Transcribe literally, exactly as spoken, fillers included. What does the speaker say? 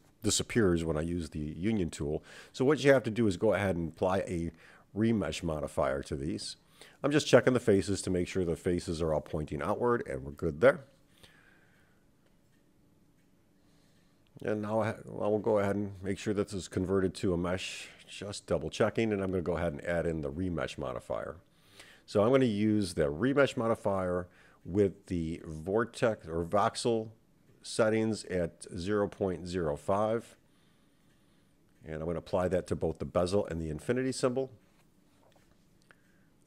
disappears when I use the union tool. So what you have to do is go ahead and apply a remesh modifier to these. I'm just checking the faces to make sure the faces are all pointing outward, and we're good there. And now I will go ahead and make sure this is converted to a mesh, just double checking, and I'm going to go ahead and add in the remesh modifier. So I'm going to use the remesh modifier with the vortex or voxel settings at zero point zero five. And I'm going to apply that to both the bezel and the infinity symbol.